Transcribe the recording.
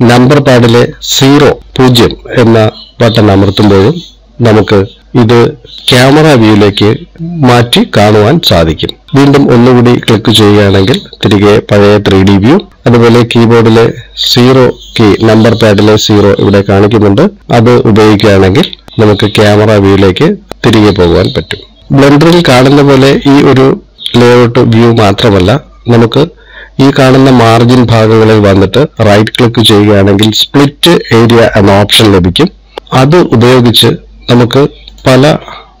Number പാഡിലെ 0 എന്ന button അമർത്തുമ്പോഴും നമുക്ക് ഇത് ക്യാമറ വ്യൂയിലേക്ക് മാറ്റി കാണുവാൻ സാധിക്കും. വീണ്ടും ഒന്നുകൂടി ക്ലിക്ക് ചെയ്യുകയാണെങ്കിൽ തിരികെ പഴയ 3D വ്യൂ. അതുപോലെ കീബോർഡിലെ 0 കീ നമ്പർ പാഡിലെ 0 ഇവിടെ കാണിക്കുന്നുണ്ട്. അത് ഉപയോഗിക്കുകയാണെങ്കിൽ നമുക്ക് ക്യാമറ വ്യൂയിലേക്ക് തിരികെ പോകുവാൻ പറ്റും. ബ്ലെൻഡറിൽ കാണുന്ന പോലെ ഈ ഒരു ലേഔട്ട് വ്യൂ മാത്രമല്ല, നമുക്ക് ഈ കാണുന്ന മാർജിൻ ഭാഗങ്ങളിൽ വന്നിട്ട് റൈറ്റ് ക്ലിക്ക് ചെയ്യുകയാണെങ്കിൽ സ്പ്ലിറ്റ് ഏരിയ എന്ന ഓപ്ഷൻ ലഭിക്കും. അത് ഉപയോഗിച്ച് നമുക്ക് പല